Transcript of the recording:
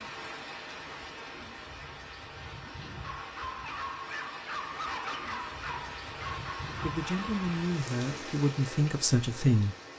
If the gentleman knew her, he wouldn't think of such a thing.